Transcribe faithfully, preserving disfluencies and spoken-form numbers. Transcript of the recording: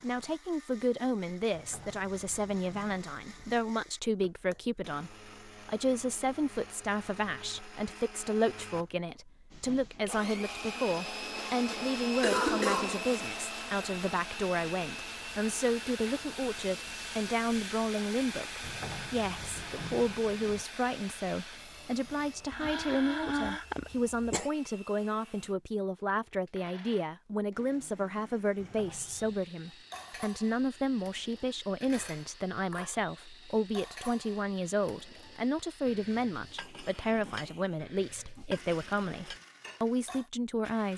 Now taking for good omen this, that I was a seven-year Valentine, though much too big for a Cupidon, I chose a seven-foot staff of ash, and fixed a loach fork in it, to look as I had looked before, and leaving word upon matters of business, out of the back door I went, and so through the little orchard, and down the brawling Lynbrook. Yes, the poor boy who was frightened so, and obliged to hide here in the water. He was on the point of going off into a peal of laughter at the idea, when a glimpse of her half-averted face sobered him, and none of them more sheepish or innocent than I myself, albeit twenty-one years old, and not afraid of men much, but terrified of women at least, if they were comely. Always leaped into her eyes,